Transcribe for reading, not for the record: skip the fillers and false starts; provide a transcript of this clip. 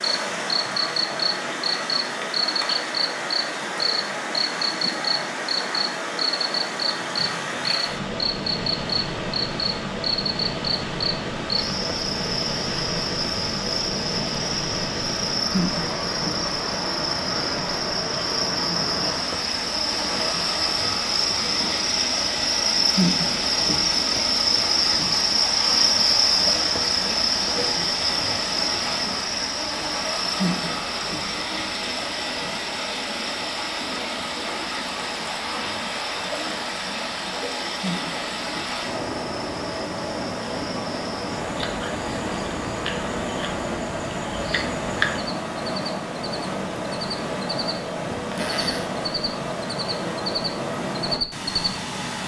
(no speech)